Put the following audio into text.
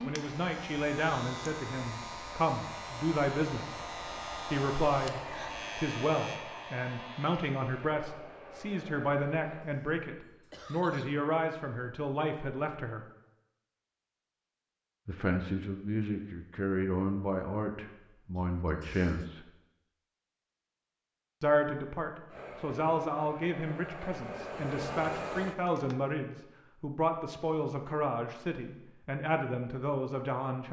When it was night, she lay down and said to him, "Come, do thy business." He replied, "'Tis well," and, mounting on her breast, seized her by the neck and brake it, nor did he arise from her till life had left her. The fancies of music are carried on by art, mine by chance. Desired to depart, so Zalzal gave him rich presents and dispatched 3,000 Marids, who brought the spoils of Karaj city and added them to those of Jalhan